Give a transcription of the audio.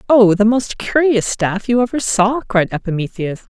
"Oh, the most curious staff you ever saw," cried Epimetheus.